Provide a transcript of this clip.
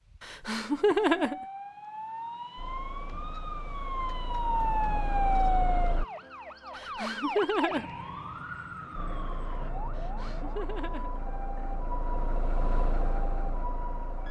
(no speech)